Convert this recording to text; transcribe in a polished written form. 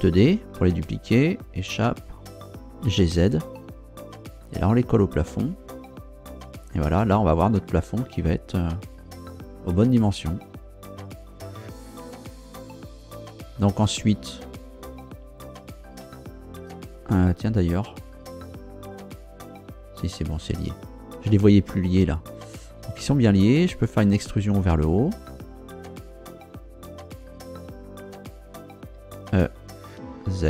2D pour les dupliquer, échappe, GZ. Et là on les colle au plafond. Et voilà, là on va avoir notre plafond qui va être aux bonnes dimensions. Donc ensuite, tiens d'ailleurs, si c'est bon, c'est lié. Je les voyais plus liés là. Donc ils sont bien liés, je peux faire une extrusion vers le haut. Z.